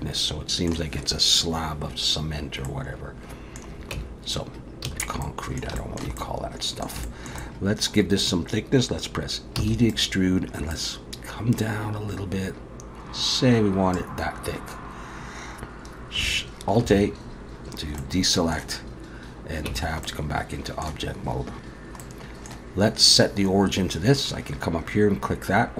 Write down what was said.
so it seems like it's a slab of cement or whatever. So concrete, I don't know what you call that stuff. Let's give this some thickness. Let's press E to extrude, and let's come down a little bit. Say we want it that thick. Alt-A to deselect, and Tab to come back into object mode. Let's set the origin to this. I can come up here and click that,